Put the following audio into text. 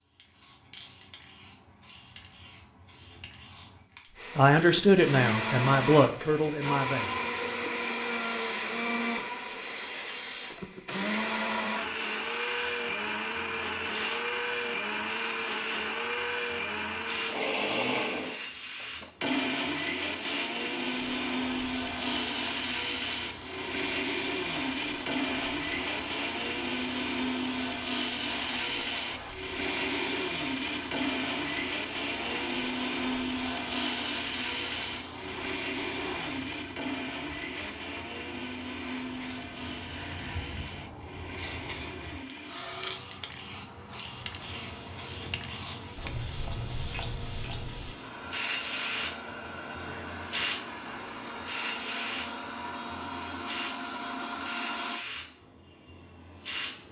I understood it now, and my blood curdled in my veins.